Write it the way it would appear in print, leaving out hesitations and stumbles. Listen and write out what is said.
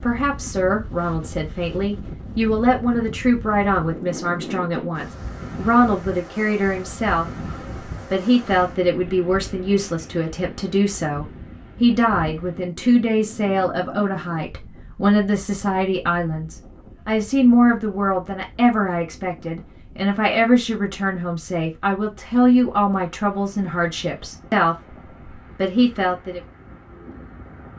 "Perhaps, sir," Ronald said faintly, "you will let one of the troop ride on with Miss Armstrong at once." Ronald would have carried her himself, but he felt that it would be worse than useless to attempt to do so. He died within 2 days' sail of Otaheite, one of the Society Islands. I have seen more of the world than ever I expected, and if I ever should return home safe, I will tell you all my troubles and hardships. But he felt that it